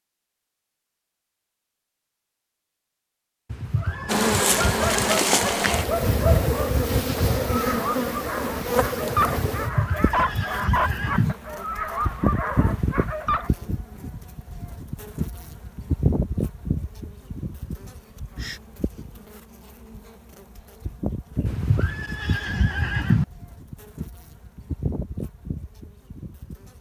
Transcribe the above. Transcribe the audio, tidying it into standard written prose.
(no speech)